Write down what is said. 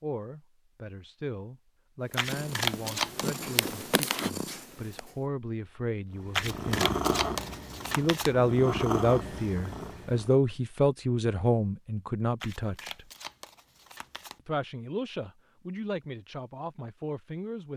Or, better still, like a man who wants dreadfully to hit you, but is horribly afraid you will hit him. He looked at Alyosha without fear, as though he felt he was at home and could not be touched. Thrashing Ilyusha, would you like me to chop off my 4 fingers with